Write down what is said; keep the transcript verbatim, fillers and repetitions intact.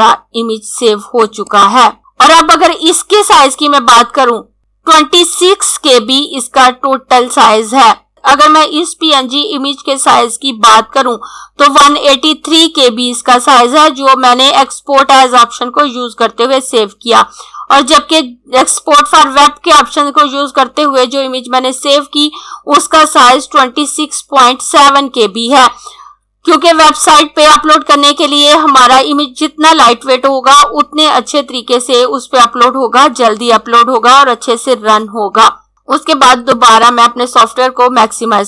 Image save हो चुका है। और अब अगर इसके साइज की मैं बात करूं, छब्बीस के बी इसका टोटल साइज है। अगर मैं इस पीएनजी इमेज के साइज की बात करूं तो एक सौ तिरासी के बी इसका साइज है, जो मैंने एक्सपोर्ट एज ऑप्शन को यूज करते हुए सेव किया। और जबकि एक्सपोर्ट फॉर वेब के ऑप्शन को यूज करते हुए जो इमेज मैंने सेव की उसका साइज छब्बीस पॉइंट सात के बी है। क्योंकि वेबसाइट पे अपलोड करने के लिए हमारा इमेज जितना लाइट वेट होगा उतने अच्छे तरीके से उस पे अपलोड होगा, जल्दी अपलोड होगा और अच्छे से रन होगा। उसके बाद दोबारा मैं अपने सॉफ्टवेयर को मैक्सिमाइज